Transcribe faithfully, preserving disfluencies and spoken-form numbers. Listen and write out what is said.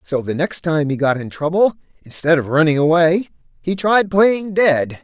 So the next time he got in trouble, instead of running away, he tried playing dead.